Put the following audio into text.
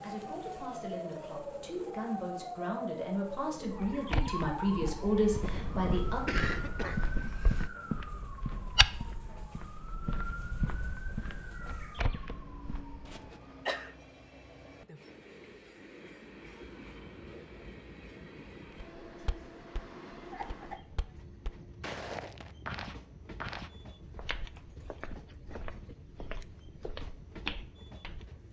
At 11:15, 2 gunboats grounded and were passed agreeably to my previous orders by the other.